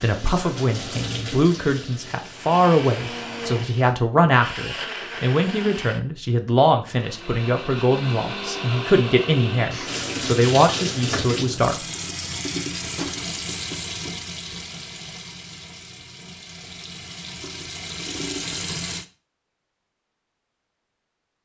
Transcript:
Then a puff of wind came and blew Curdken's hat far away, so that he had to run after it, and when he returned she had long finished putting up her golden locks, and he couldn't get any hair, so they walked the heath till it was dark.